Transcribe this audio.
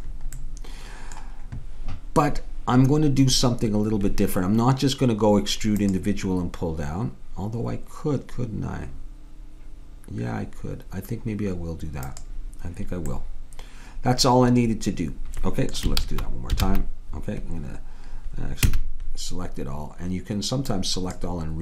But I'm going to do something a little bit different. I'm not just going to go extrude individual and pull down, although I could, couldn't I? Yeah, I could. I think maybe I will do that. I think I will. That's all I needed to do. Okay, so let's do that one more time. Okay, I'm going to actually select it all, and you can sometimes select all and